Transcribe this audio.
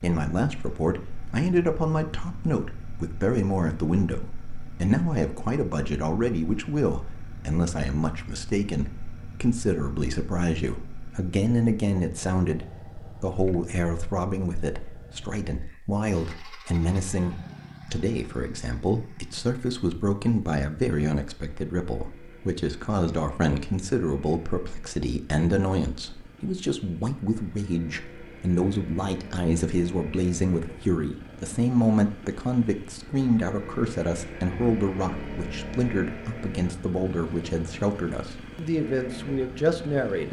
In my last report, I ended up on my top note with Barrymore at the window, and now I have quite a budget already which will, unless I am much mistaken, considerably surprise you. Again and again it sounded, the whole air throbbing with it, strident, wild, and menacing. Today, for example, its surface was broken by a very unexpected ripple, which has caused our friend considerable perplexity and annoyance. He was just white with rage, and those light eyes of his were blazing with fury. The same moment, the convict screamed out a curse at us and hurled a rock which splintered up against the boulder which had sheltered us. The events we have just narrated